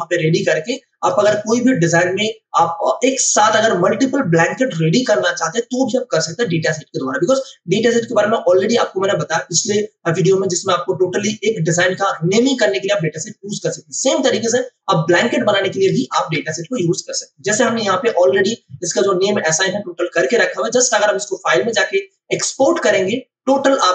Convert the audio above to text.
पे रेडी करके आप अगर कोई भी डिजाइन में आप एक साथ अगर मल्टीपल ब्लैंकेट रेडी करना चाहते हैं तो भी आप कर सकते हैं डेटासेट के द्वारा। बिकॉज डेटासेट के बारे में ऑलरेडी आपको मैंने बताया पिछले वीडियो में, जिसमें आपको टोटली एक डिजाइन का नेमिंग करने के लिए आप डेटासेट यूज कर सकते हैं। सेम तरीके से अब ब्लैंकेट बनाने के लिए भी आप डेटासेट को यूज कर सकते हैं। जैसे हमने यहाँ पे ऑलरेडी इसका जो नेम असाइन है टोटल करके रखा हुआ है, जस्ट अगर हम इसको फाइल में जाके एक्सपोर्ट करेंगे टोटल